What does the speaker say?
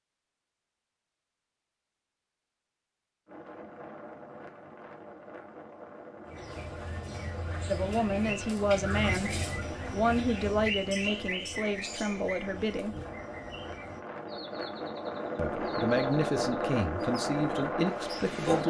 Of a woman as he was a man, one who delighted in making the slaves tremble at her bidding. The magnificent king conceived an inexplicable